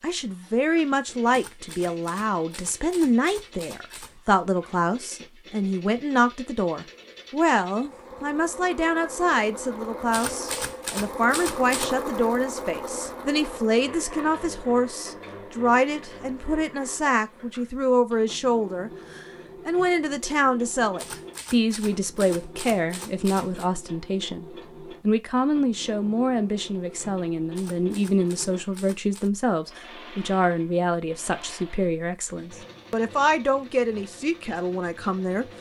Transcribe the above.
I should very much like to be allowed to spend the night there, thought Little Klaus, and he went and knocked at the door. Well, I must lie down outside, said Little Klaus, and the farmer's wife shut the door in his face. Then he flayed the skin off his horse, dried it, and put it in a sack which he threw over his shoulder, and went into the town to sell it. These we display with care, if not with ostentation, and we commonly show more ambition of excelling in them than even in the social virtues themselves, which are in reality of such superior excellence. But if I don't get any sea cattle when I come there,